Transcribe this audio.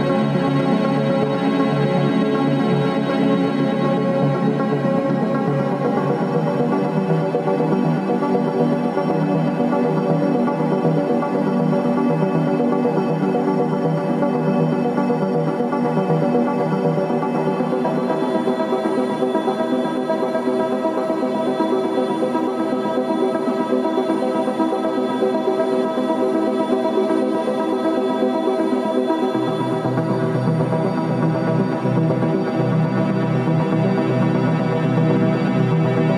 (no speech)